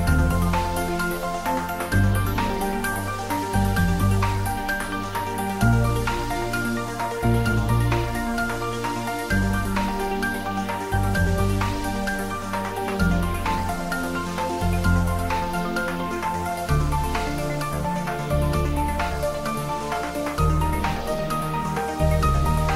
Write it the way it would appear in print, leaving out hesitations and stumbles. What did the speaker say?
(no speech)